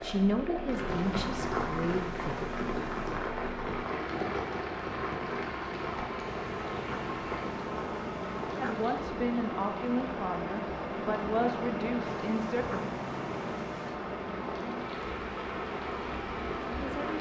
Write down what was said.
She noted his anxious, grave figure. Had once been an opulent farmer, but was reduced in circumstance. His heavy